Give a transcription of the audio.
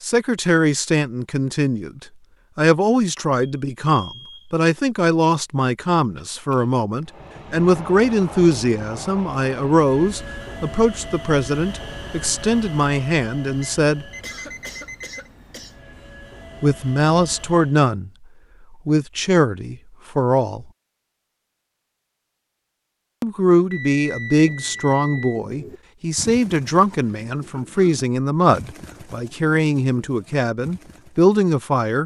Secretary Stanton continued, "I have always tried to be calm, but I think I lost my calmness for a moment, and with great enthusiasm I arose, approached the President, extended my hand, and said, 'With malice toward none, with charity for all.'" He grew to be a big, strong boy. He saved a drunken man from freezing in the mud by carrying him to a cabin, building a fire,